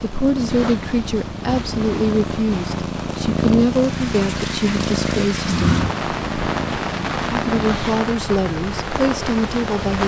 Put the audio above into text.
The poor deserted creature absolutely refused. She could never forget that she had disgraced him. One of her father's letters, placed on the table by her